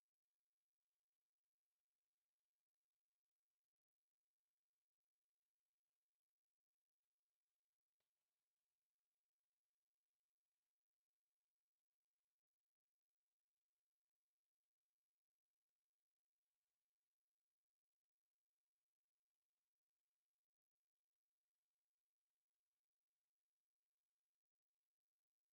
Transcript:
(no speech)